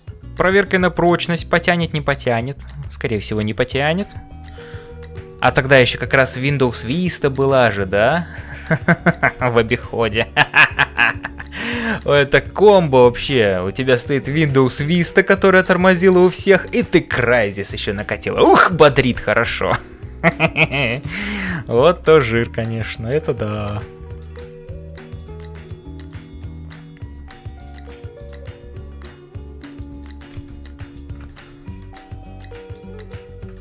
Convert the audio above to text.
Проверкой на прочность. Потянет, не потянет. Скорее всего, не потянет. А тогда еще как раз Windows Vista была же, да? В обиходе. Это комбо вообще. У тебя стоит Windows Vista, которая тормозила у всех, и ты Crysis еще накатила. Ух, бодрит хорошо. Вот то жир, конечно. Это да.